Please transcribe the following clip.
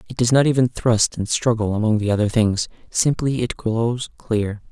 It does not even thrust and struggle among the other things. Simply it glows clear.